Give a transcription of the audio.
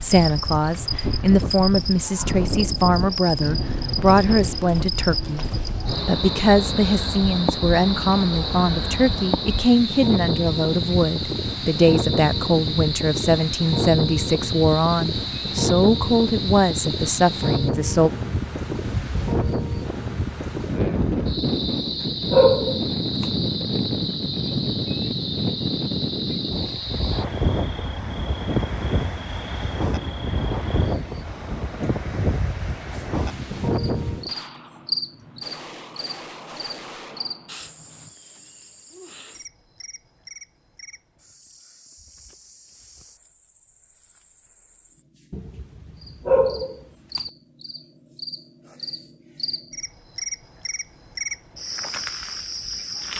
Santa Claus, in the form of Mrs. Tracy's farmer brother, brought her a splendid turkey. But because the Hessians were uncommonly fond of turkey, it came hidden under a load of wood. The days of that cold winter of 1776 wore on. So cold it was that the suffering of the soldiers